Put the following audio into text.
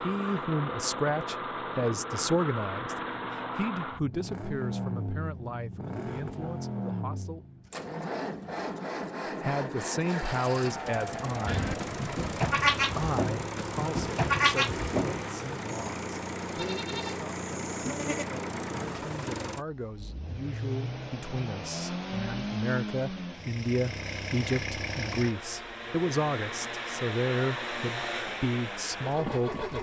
He whom a scratch has disorganized, he who disappears from apparent life under the influence of the hostile had the same powers as I also subject to the same laws. Trade was stopped at the point that our terms of cargoes usual between us and America, India, Egypt, and Greece. It was August, so there could be small hope of